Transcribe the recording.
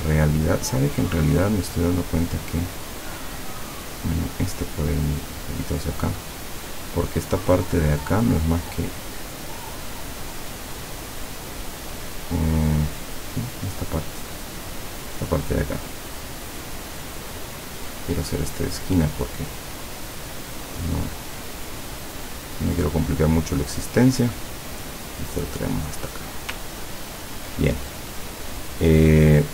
realidad, sabe que en realidad me estoy dando cuenta que este puede ir un poquito hacia acá, porque esta parte de acá no es más que esta parte de acá. Quiero hacer esta esquina porque no quiero complicar mucho la existencia. Esto lo traemos hasta acá. Bien.